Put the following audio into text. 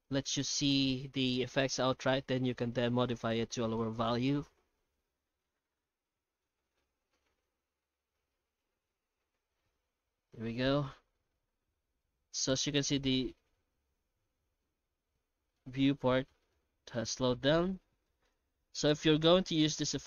lets you see the effects outright, then you can then modify it to a lower value. There we go. So as you can see, the viewport has slowed down. So if you're going to use this effect